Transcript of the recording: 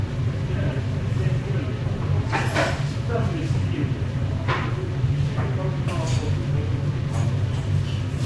(no speech)